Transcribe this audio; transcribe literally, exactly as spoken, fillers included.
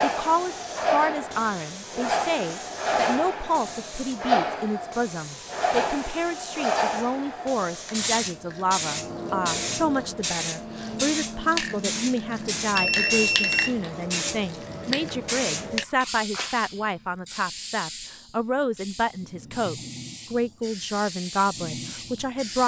They call it hard as iron. They say that no pulse of pity beats in its bosom. They compare its streets with lonely forests and deserts of lava. Ah, so much the better, for it is possible that you may have to die a great deal sooner than you think." Major Grigg, who sat by his fat wife on the top step, arose and buttoned his coat. "Great gold Jarvan goblet, which I had brought